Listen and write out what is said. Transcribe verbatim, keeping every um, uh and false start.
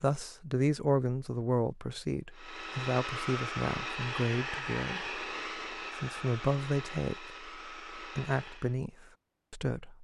Thus do these organs of the world proceed, as thou perceivest now, from grade to grade, since from above they take, and act beneath, stood.